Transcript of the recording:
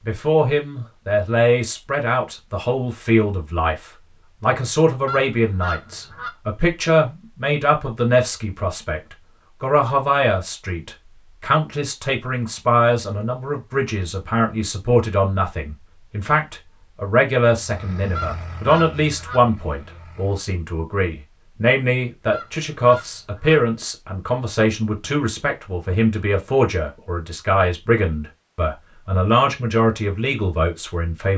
Before him there lay spread out the whole field of life, like a sort of Arabian Nights, a picture made up of the Nevsky Prospect, Gorokhovaya Street, countless tapering spires and a number of bridges apparently supported on nothing. In fact, a regular second Nineveh. But on at least one point all seemed to agree, namely that Chichikov's appearance and conversation were too respectable for him to be a forger or a disguised brigand, and a large majority of legal votes were in favor